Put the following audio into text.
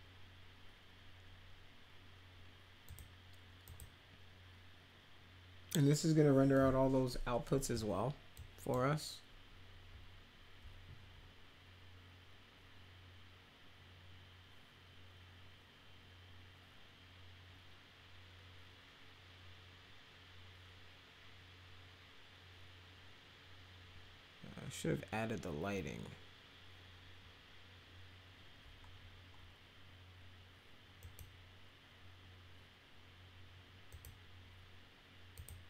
And this is going to render out all those outputs as well for us. I should have added the lighting.